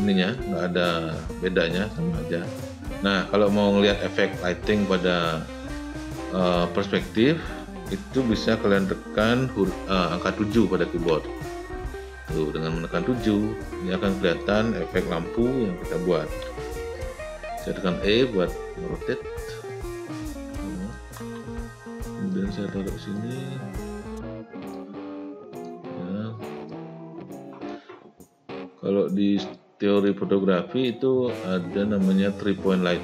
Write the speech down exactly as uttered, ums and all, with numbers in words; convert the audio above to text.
ininya, nggak ada bedanya, sama aja. Nah, kalau mau ngelihat efek lighting pada uh, perspektif, itu bisa kalian tekan uh, angka tujuh pada keyboard. Tuh, dengan menekan tujuh, ini akan kelihatan efek lampu yang kita buat. Saya tekan E buat rotate. Kemudian saya taruh sini. Ya. Kalau di teori fotografi itu ada namanya three point light.